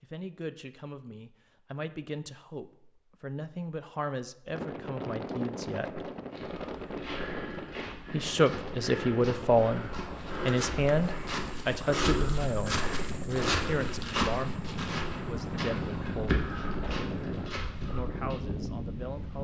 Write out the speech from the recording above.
If any good should come of me, I might begin to hope, for nothing but harm has ever come of my deeds yet." He shook as if he would have fallen. In his hand I touched it with my own, for his appearance alarmed me. It was deadly cold, and our houses on the melancholy